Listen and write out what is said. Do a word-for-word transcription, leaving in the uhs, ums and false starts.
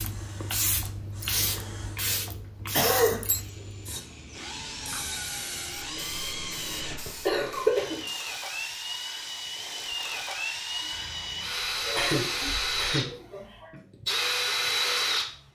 (no speech)